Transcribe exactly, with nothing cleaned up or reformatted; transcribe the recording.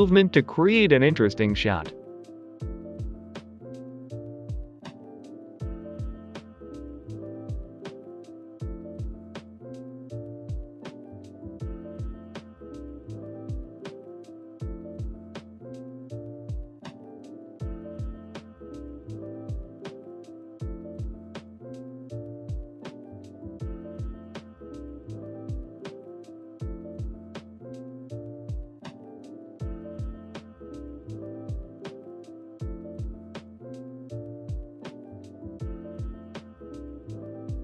movement to create an interesting shot.